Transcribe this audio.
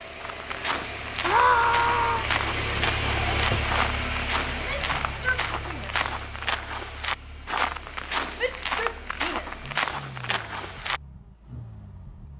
Mr. Penis.